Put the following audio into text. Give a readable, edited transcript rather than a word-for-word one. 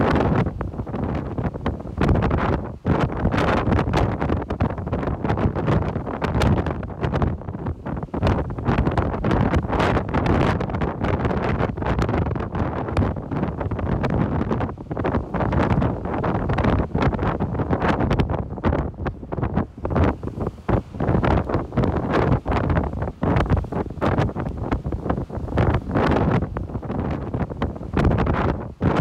(no speech)